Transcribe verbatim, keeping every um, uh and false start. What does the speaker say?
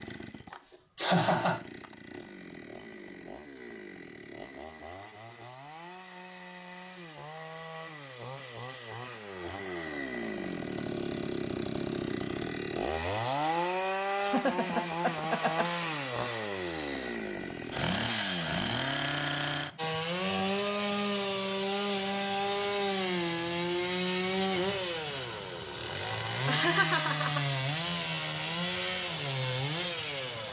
(no speech)